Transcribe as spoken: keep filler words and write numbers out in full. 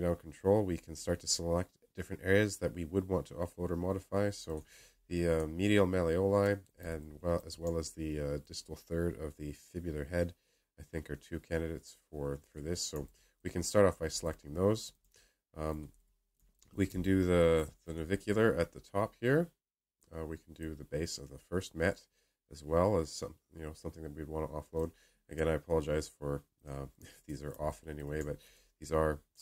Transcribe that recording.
now control, we can start to select different areas that we would want to offload or modify. So the uh, medial malleoli and well, as well as the uh, distal third of the fibular head, I think are two candidates for, for this. So we can start off by selecting those. Um, we can do the, the navicular at the top here. Uh, we can do the base of the first met as well as some, you know, something that we'd want to offload. Again, I apologize for uh, if these are off in any way, but these are